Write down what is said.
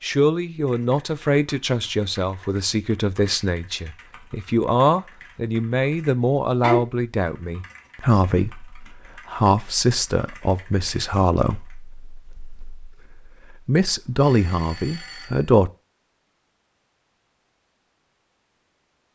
Surely you are not afraid to trust yourself with a secret of this nature. If you are, then you may the more allowably doubt me. Harvey, half-sister of Mrs. Harlowe. Miss Dolly Harvey, her daughter,